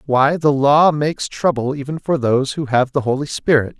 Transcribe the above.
Why, the law makes trouble even for those who have the Holy Spirit.